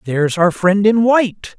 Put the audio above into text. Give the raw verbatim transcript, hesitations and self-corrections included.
There's our friend in white.